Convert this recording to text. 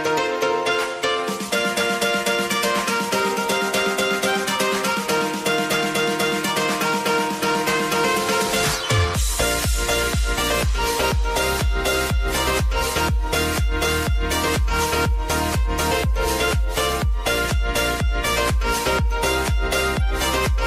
(no speech)